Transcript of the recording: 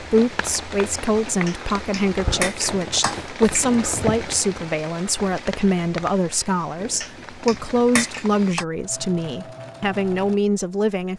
Boots, waistcoats, and pocket handkerchiefs, which, with some slight superveillance, were at the command of other scholars, were closed luxuries to me. Having no means of living